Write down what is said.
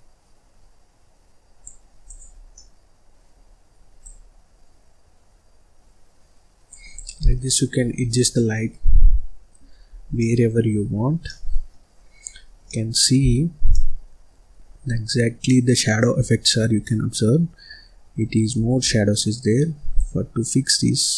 Like this, you can adjust the light wherever you want. You can see exactly the shadow effects are, you can observe it is more shadows is there. For to fix this,